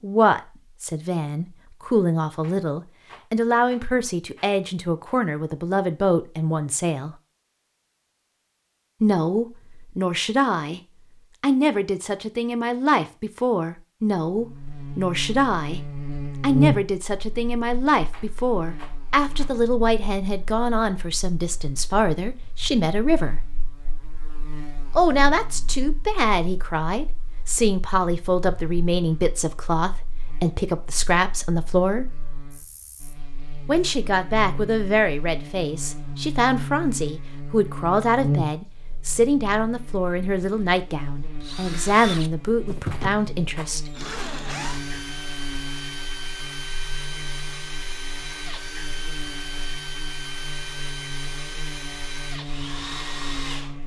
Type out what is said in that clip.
"What?" said Van, cooling off a little, and allowing Percy to edge into a corner with a beloved boat and one sail. "No, nor should I. I never did such a thing in my life before. No, nor should I. I never did such a thing in my life before." After the little white hen had gone on for some distance farther, she met a river. "Oh, now that's too bad," he cried, seeing Polly fold up the remaining bits of cloth and pick up the scraps on the floor. When she got back with a very red face, she found Phronsie, who had crawled out of bed, sitting down on the floor in her little nightgown and examining the boot with profound interest.